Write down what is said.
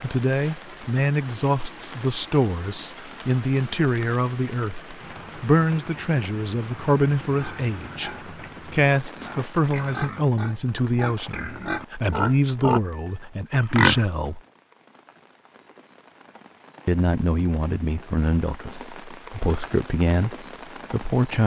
Today, man exhausts the stores in the interior of the earth, burns the treasures of the Carboniferous age, casts the fertilizing elements into the ocean, and leaves the world an empty shell. I did not know he wanted me for an adulteress. The postscript began, "The poor child